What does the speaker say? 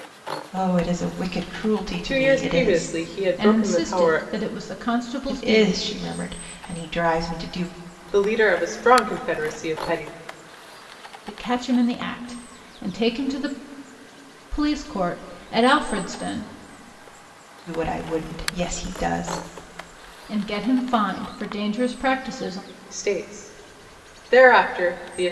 Oh, it is a wicked cruelty to 2 years previously, he had broken the power that it was the constable's. It is, she murmured, and he drives me to do. The leader of a strong confederacy of petty. To catch him in the act, and take him to the police court at Alfredston. Do what I wouldn't. Yes, he does. And get him fined for dangerous practices. States. Thereafter, the